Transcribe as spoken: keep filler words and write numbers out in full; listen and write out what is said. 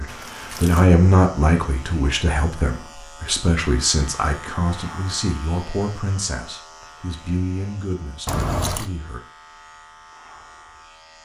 then I am not likely to wish to help them, especially since I constantly see your poor princess, whose beauty and goodness do not leave her.